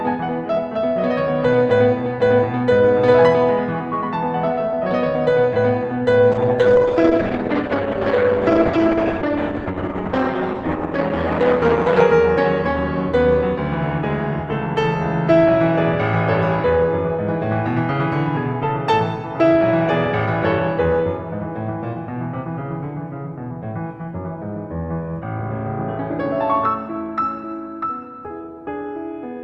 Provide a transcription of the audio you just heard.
(no speech)